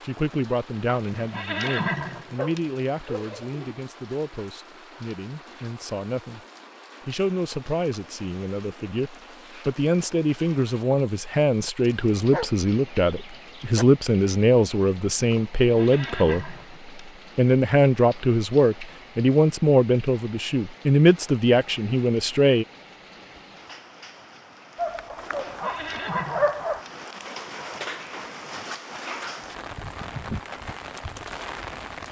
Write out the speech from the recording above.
She quickly brought them down and handed them in, and immediately afterwards leaned against the doorpost, knitting, and saw nothing. He showed no surprise at seeing another figure, but the unsteady fingers of one of his hands strayed to his lips as he looked at it. His lips and his nails were of the same pale lead color. And then the hand dropped to his work, and he once more bent over the shoe. In the midst of the action he went astray.